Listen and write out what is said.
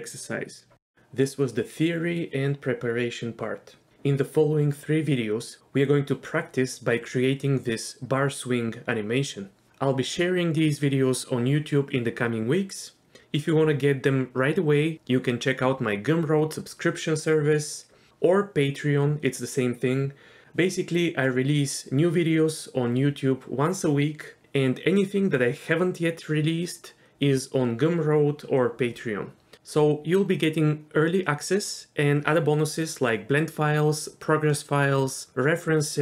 exercise. This was the theory and preparation part. In the following 3 videos, we are going to practice by creating this bar swing animation. I'll be sharing these videos on YouTube in the coming weeks. If you want to get them right away, you can check out my Gumroad subscription service or Patreon, it's the same thing. Basically, I release new videos on YouTube once a week, and anything that I haven't yet released is on Gumroad or Patreon. So you'll be getting early access and other bonuses like blend files, progress files, references,